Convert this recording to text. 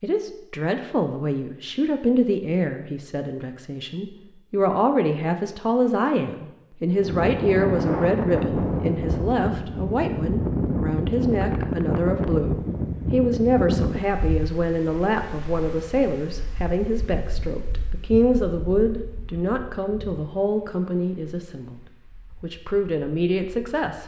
"It is dreadful the way you shoot up into the air," he said in vexation. "You are already half as tall as I am." In his right ear was a red ribbon, in his left a white one, around his neck another of blue. He was never so happy as when in the lap of one of the sailors, having his back stroked. "The Kings of the Wood do not come till the whole company is assembled," which proved an immediate success.